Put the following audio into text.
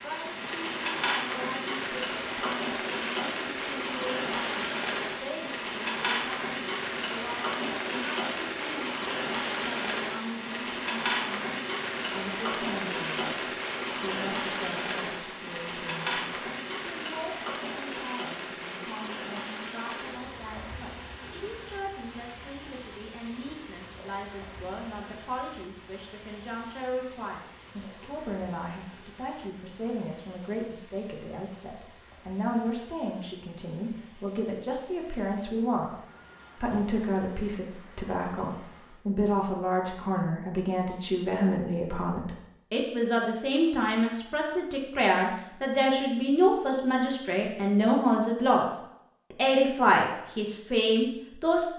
Understandable. It must be satisfying to create things. It both satisfying and calming when you drop them off right away. It is certain that simplicity and neatness lies as well, not the qualities which the conjuncture require. Mrs. Kilburn and I have to thank you for saving us from a great mistake at the outset. And now your staying," she continued, "will give it just the appearance we want." Putney took out a piece of tobacco, and bit off a large corner, and began to chew vehemently upon it. It was at the same time expressly declared that there should be no first magistrate and no House of Lords. 85. His fame, though